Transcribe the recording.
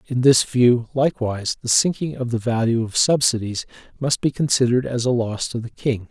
In this view, likewise, the sinking of the value of subsidies must be considered as a loss to the king.